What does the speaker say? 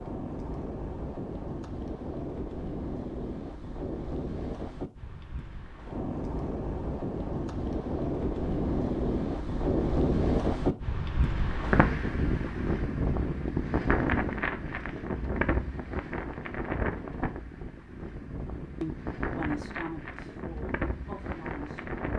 When his stomach was full.